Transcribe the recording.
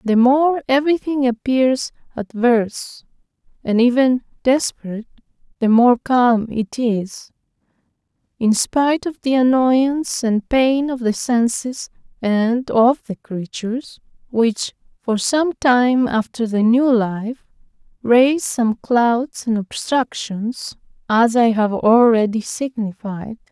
the more everything appears adverse and even desperate, the more calm it is. In spite of the annoyance and pain of the senses and of the creatures, which, for some time after the new life, raise some clouds and obstructions, as I have already signified,